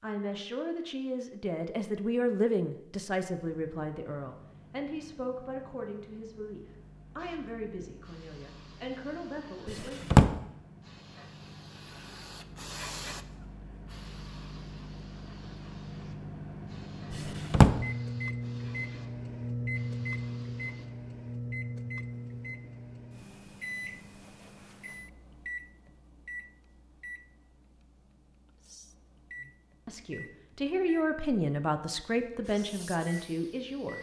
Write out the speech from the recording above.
"I'm as sure that she is dead as that we are living," decisively replied the Earl, and he spoke but according to his belief. "I am very busy, Cornelia, and Colonel Bethel is waiting." "To hear your opinion about the scrape the bench have got into is yours."